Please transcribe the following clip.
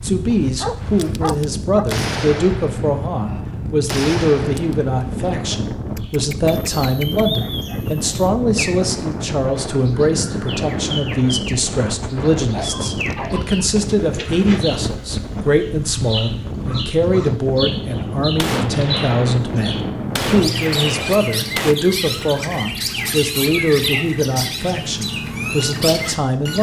Soubise, who, with his brother, the Duke of Rohan, was the leader of the Huguenot faction, was at that time in London, and strongly solicited Charles to embrace the protection of these distressed religionists. It consisted of 80 vessels, great and small, and carried aboard an army of 10,000 men. Who, with his brother, the Duke of Rohan, was the leader of the Huguenot faction, was at that time in London.